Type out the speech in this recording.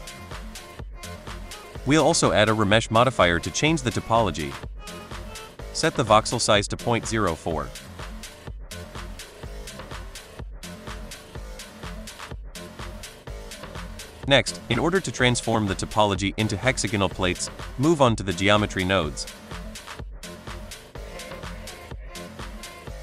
We'll also add a remesh modifier to change the topology. Set the voxel size to 0.04. Next, in order to transform the topology into hexagonal plates, move on to the geometry nodes.